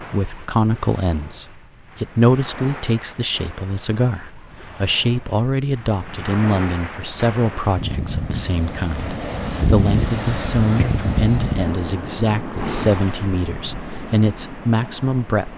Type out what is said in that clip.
with conical ends. It noticeably takes the shape of a cigar, a shape already adopted in London for several projects of the same kind. The length of this cylinder from end to end is exactly 70 meters, and its maximum breadth